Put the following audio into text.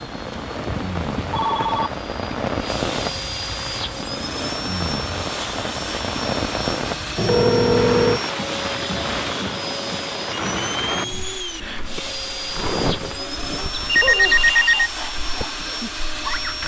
(no speech)